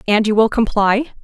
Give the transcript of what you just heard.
And you will comply?